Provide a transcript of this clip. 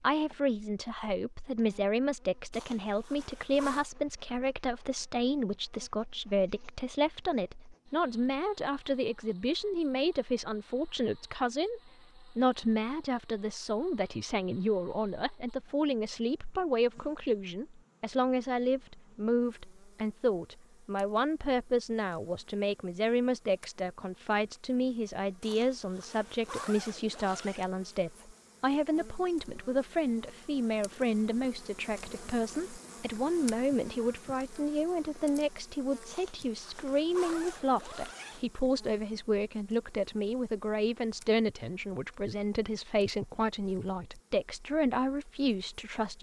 I have reason to hope that Miserrimus Dexter can help me to clear my husband's character of the stain which the Scotch verdict has left on it. Not mad after the exhibition he made of his unfortunate cousin? Not mad after the song that he sang in your honour, and the falling asleep by way of conclusion? As long as I lived, moved, and thought, my one purpose now was to make Miserrimus Dexter confide to me his ideas on the subject of Mrs. Eustace Macallan's death. I have an appointment with a friend, a female friend, a most attractive person. At one moment he would frighten you, and at the next he would set you screaming with laughter. He paused over his work and looked at me with a grave and stern attention which presented his face in quite a new light. Dexter and I refused to trust